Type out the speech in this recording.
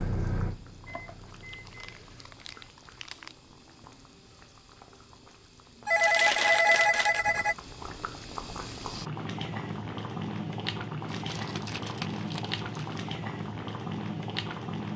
(no speech)